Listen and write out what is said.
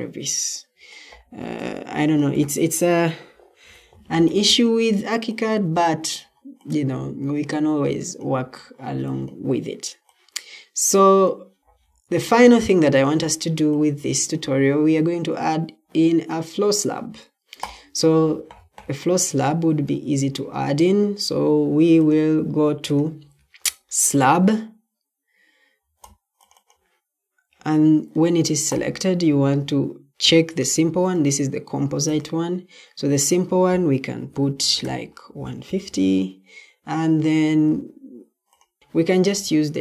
service. I don't know. It's an issue with ArchiCAD, but you know, we can always work along with it. So the final thing that I want us to do with this tutorial, we are going to add in a flow slab. So a flow slab would be easy to add in. So we will go to slab, and when it is selected, you want to check the simple one. This is the composite one. So the simple one, we can put like 150, and then we can just use the